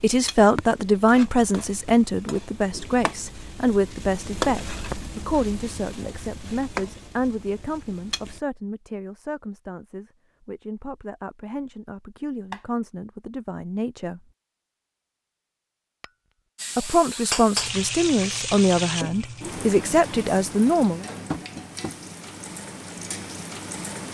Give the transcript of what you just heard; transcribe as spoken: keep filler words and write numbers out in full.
It is felt that the divine presence is entered with the best grace, and with the best effect, according to certain accepted methods, and with the accompaniment of certain material circumstances, which in popular apprehension are peculiarly consonant with the divine nature. A prompt response to the stimulus, on the other hand, is accepted as the normal,